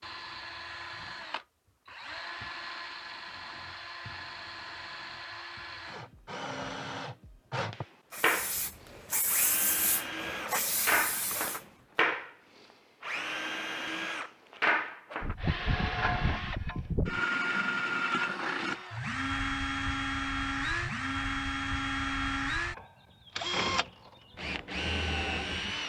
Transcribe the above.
(no speech)